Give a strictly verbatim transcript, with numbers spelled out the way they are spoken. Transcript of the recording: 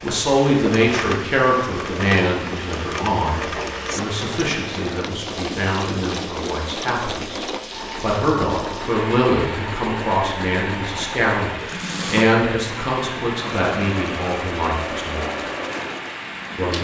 solely the nature and character of the man who entered on, and the sufficiency that was to be found in them for a wife's happiness. But her daughter, Fair Lily, had come across a man who was a scoundrel, and as the consequence of that meeting, all her life was lost.